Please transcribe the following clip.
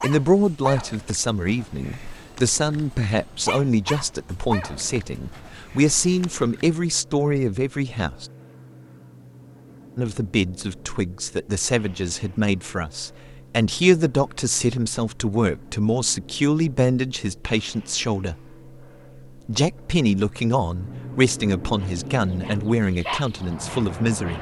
In the broad light of the summer evening, the sun perhaps only just at the point of setting, we are seen from every story of every house, of the beds of twigs that the savages had made for us, and here the doctor set himself to work to more securely bandage his patient's shoulder. Jack Penny looking on, resting upon his gun and wearing a countenance full of misery.